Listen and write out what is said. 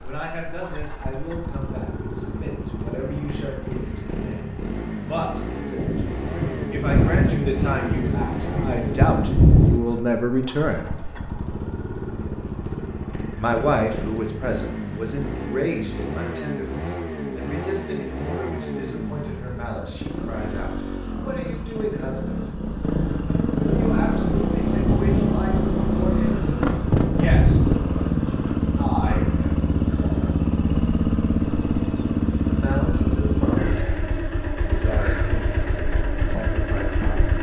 When I have done this, I will come back and submit to whatever you shall please to command. But," said the King, "if I grant you the time you ask, I doubt you will never return." My wife, who was present, was enraged at my tenderness, and resisting an order which disappointed her malice, she cried out, "What are you doing, husband? Will you absolutely take away the life of a poor innocent?" "Yes," I am Czar. A mallet to the Protestants. The Czar refused to sacrifice fire.